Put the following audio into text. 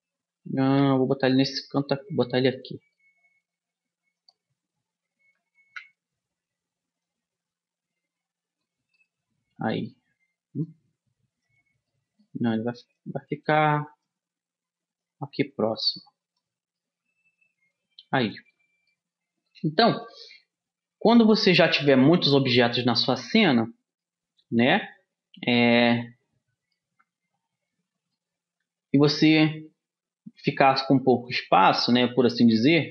Não, vou botar ele nesse canto aqui, botar ele aqui. Aí. Não, ele vai ficar aqui próximo. Aí. Então, quando você já tiver muitos objetos na sua cena, né? E você ficar com pouco espaço, né, por assim dizer,